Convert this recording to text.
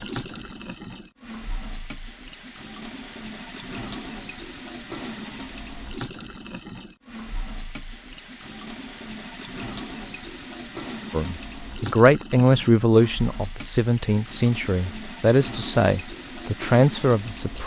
The Great English Revolution of the 17th century, that is to say, the transfer of the